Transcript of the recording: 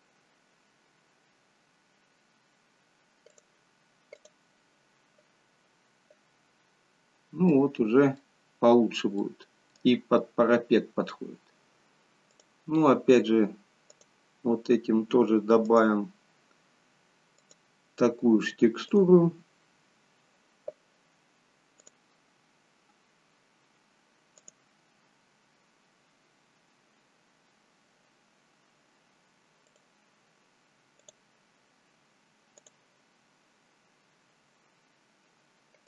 Ну вот уже получше будет. И под парапет подходит. Ну опять же, вот этим тоже добавим такую же текстуру.